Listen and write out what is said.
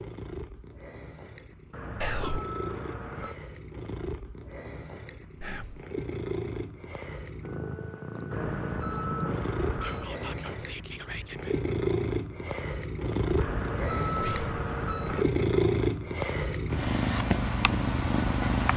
(no speech)